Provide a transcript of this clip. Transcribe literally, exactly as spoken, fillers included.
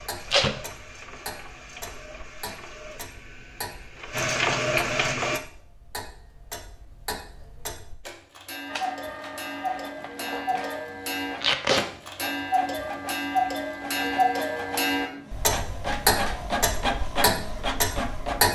(no speech)